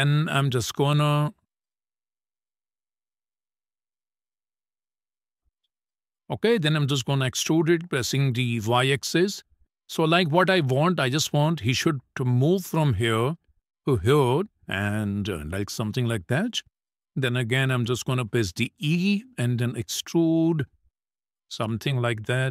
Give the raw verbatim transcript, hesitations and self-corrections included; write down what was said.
And I'm just gonna okay, then I'm just gonna extrude it pressing the y-axis. So like what I want, I just want he should to move from here to here and uh, like something like that. Then again, I'm just gonna press the E and then extrude something like that.